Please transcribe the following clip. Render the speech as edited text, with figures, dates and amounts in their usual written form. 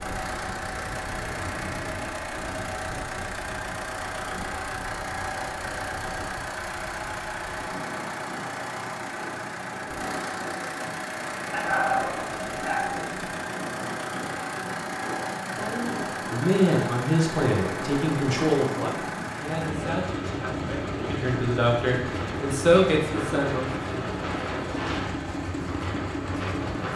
Man, on his planet, taking control of life. Yeah, the statue returned to the doctor, and so gets the son.